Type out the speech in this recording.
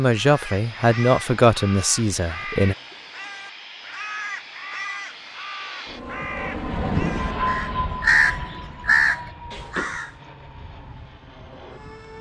Joffrey had not forgotten the Caesar in